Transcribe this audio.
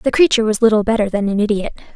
The creature was little better than an idiot,